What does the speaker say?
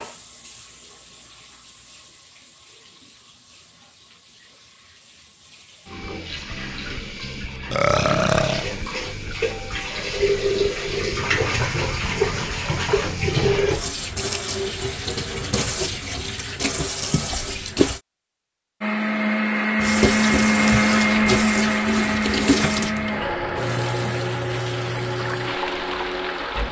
(no speech)